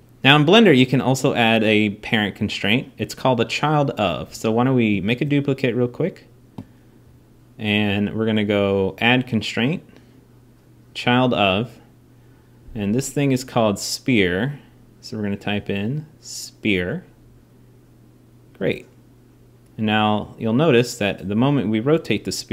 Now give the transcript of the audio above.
Now in Blender, you can also add a parent constraint. It's called a child of. So why don't we make a duplicate real quick? And we're gonna go add constraint, child of, and this thing is called sphere. So we're gonna type in sphere. Great. And now you'll notice that the moment we rotate the sphere,